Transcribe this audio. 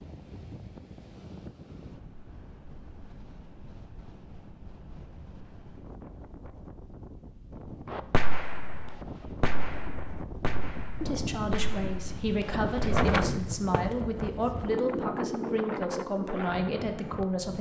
In his childish ways he recovered his innocent smile, with the odd little puckers and wrinkles accompanying it at the corners of